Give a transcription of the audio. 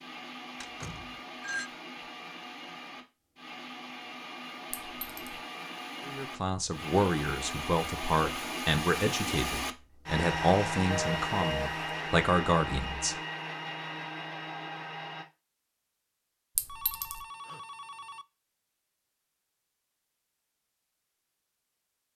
Class of warriors who dwelt apart and were educated and had all things in common, like our guardians.